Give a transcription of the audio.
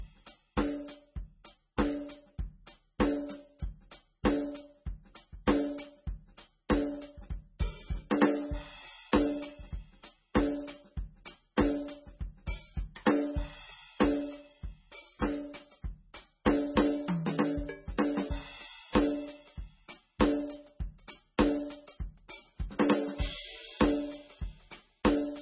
(no speech)